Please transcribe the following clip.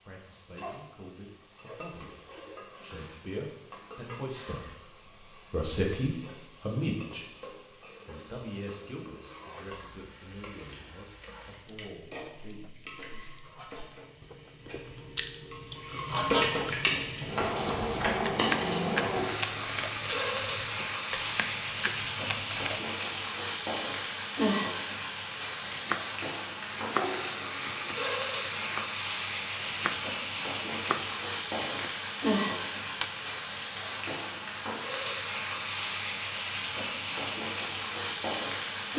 Francis Bacon called it a bubble, Shakespeare an oyster, Rossetti a midge, and W.S. Gilbert addresses it familiarly as a ball beast.